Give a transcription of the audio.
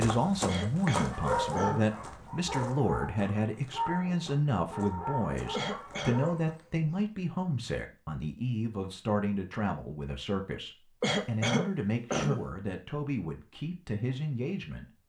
It is also more than possible that Mr. Lord had had experience enough with boys to know that they might be homesick on the eve of starting to travel with a circus. And in order to make sure that Toby would keep to his engagement,